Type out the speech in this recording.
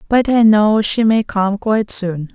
but I know she may come quite soon.